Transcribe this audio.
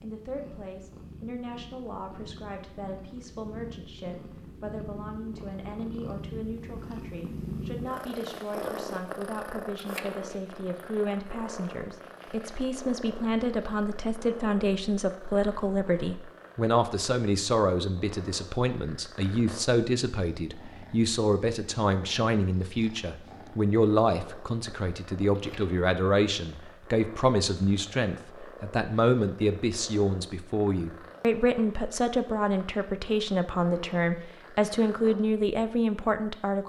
In the third place, international law prescribed that a peaceful merchant ship, whether belonging to an enemy or to a neutral country, should not be destroyed or sunk without provision for the safety of crew and passengers. Its peace must be planted upon the tested foundations of political liberty. When after so many sorrows and bitter disappointments, a youth so dissipated, you saw a better time shining in the future, when your life, consecrated to the object of your adoration, gave promise of new strength, at that moment the abyss yawns before you. Great Britain put such a broad interpretation upon the term as to include nearly every important article